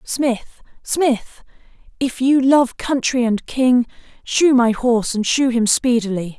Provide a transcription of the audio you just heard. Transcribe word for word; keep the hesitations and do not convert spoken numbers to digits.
Smith, Smith, if you love country and king, shoe my horse and shoe him speedily.